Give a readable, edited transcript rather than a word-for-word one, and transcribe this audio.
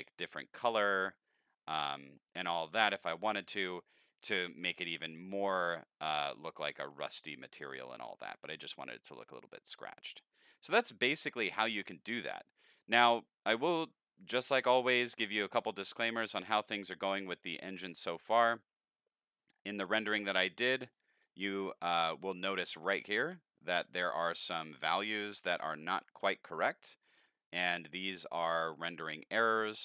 different color and all that if I wanted to make it even more look like a rusty material and all that. But I just wanted it to look a little bit scratched. So that's basically how you can do that. Now, I will, just like always, give you a couple disclaimers on how things are going with the engine so far. In the rendering that I did, you will notice right here that there are some values that are not quite correct, and these are rendering errors.